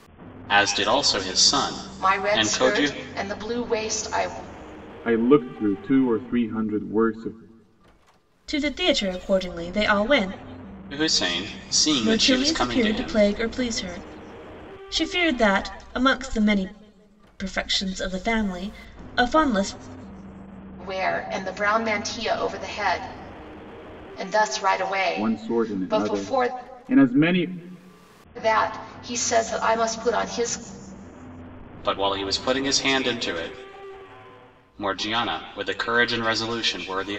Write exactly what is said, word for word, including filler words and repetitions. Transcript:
as did also his son. My red and skirt Koju? and the blue waist I... I looked through two or three hundred works of... To the theatre, accordingly, they all went. Hussein, seeing that she was coming to him, to plague or please her. She feared that, amongst the many perfections of the family, a fondness wear and the brown mantilla over the head, and thus right away. One sword and another. But before and as many that, he says that I must put on his. But while he was putting his hand into it, Morgiana, with a courage and resolution worthy